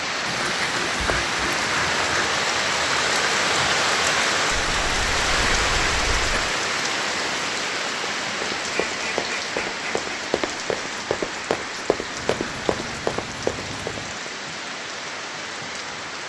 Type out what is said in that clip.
(no speech)